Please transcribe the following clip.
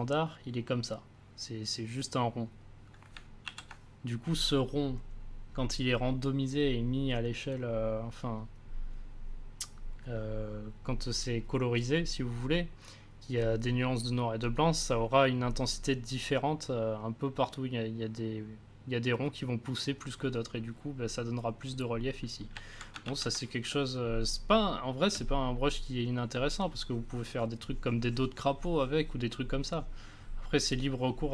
standard, il est comme ça. C'est juste un rond. Du coup, ce rond, quand il est randomisé et mis à l'échelle, quand c'est colorisé, si vous voulez, qu'il y a des nuances de noir et de blanc, ça aura une intensité différente un peu partout. Il y a des ronds qui vont pousser plus que d'autres et du coup, ça donnera plus de relief ici. Bon, ça c'est quelque chose... en vrai, c'est pas un brush qui est inintéressant parce que vous pouvez faire des trucs comme des dos de crapaud avec ou des trucs comme ça. Après, c'est libre cours